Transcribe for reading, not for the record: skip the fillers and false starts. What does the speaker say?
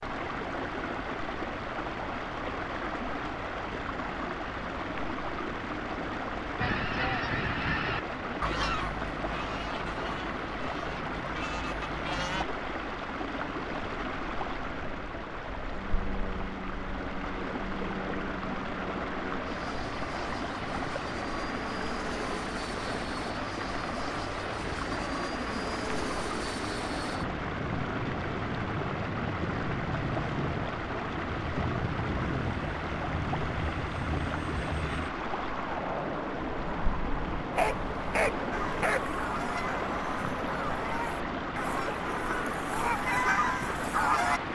(no speech)